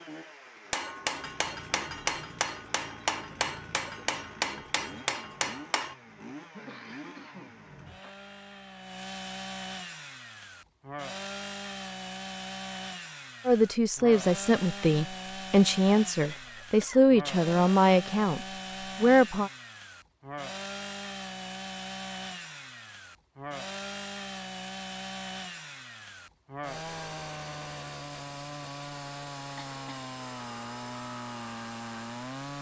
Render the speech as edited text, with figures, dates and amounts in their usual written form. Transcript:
Are the 2 slaves I sent with thee? And she answered, They slew each other on my account. Whereupon